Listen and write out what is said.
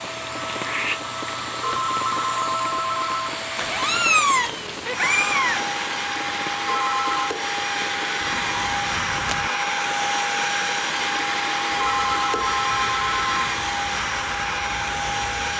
(no speech)